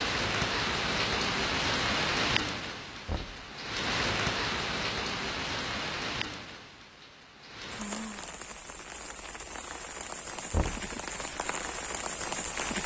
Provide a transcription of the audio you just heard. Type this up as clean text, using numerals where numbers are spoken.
(no speech)